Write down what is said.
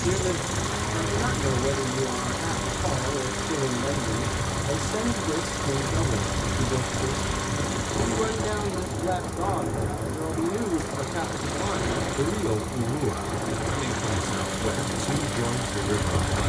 Humans do not know whether you are at all or feeling lonely. They send this to others to go first. You went down this black dog that girl knew for Captain One. The real Uhura, coming from the southwest, soon joins the river.